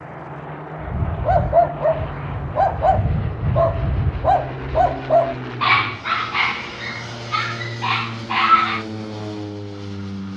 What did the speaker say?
(no speech)